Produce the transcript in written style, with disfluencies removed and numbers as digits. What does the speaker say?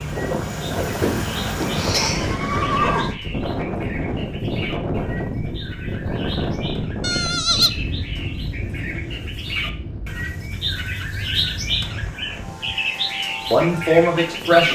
One form of expression.